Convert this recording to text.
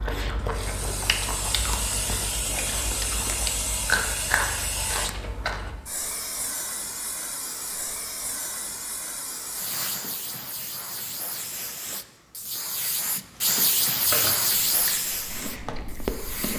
(no speech)